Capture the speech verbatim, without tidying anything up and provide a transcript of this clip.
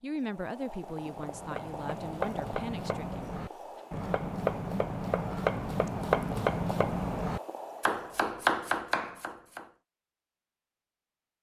You remember other people you once thought you loved and wonder, panic-stricken.